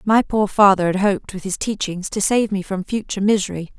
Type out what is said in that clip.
My poor father had hoped with his teachings to save me from future misery,